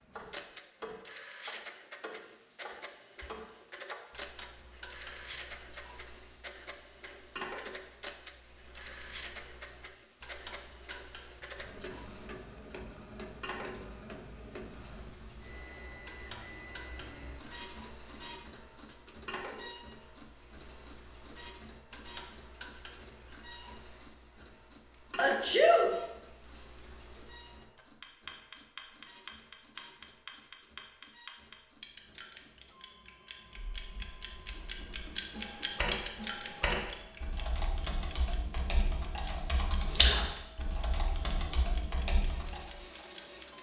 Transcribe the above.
Achoo!